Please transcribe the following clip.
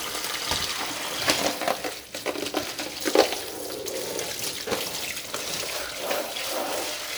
(no speech)